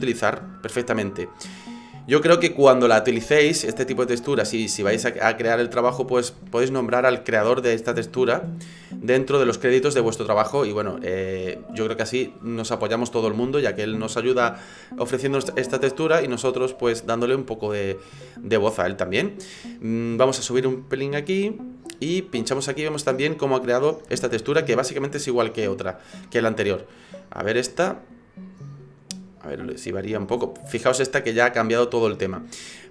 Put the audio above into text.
utilizar perfectamente. Yo creo que cuando la utilicéis, este tipo de texturas, y si vais a crear el trabajo, pues podéis nombrar al creador de esta textura dentro de los créditos de vuestro trabajo. Y bueno, yo creo que así nos apoyamos todo el mundo, ya que él nos ayuda ofreciendo esta textura y nosotros pues dándole un poco de voz a él también. Vamos a subir un pelín aquí y pinchamos aquí, vemos también cómo ha creado esta textura, que básicamente es igual que otra, que la anterior. A ver esta... A ver si varía un poco. Fijaos esta que ya ha cambiado todo el tema.